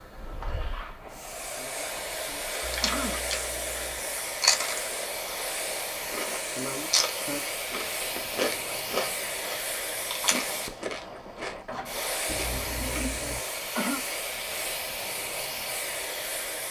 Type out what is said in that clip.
(no speech)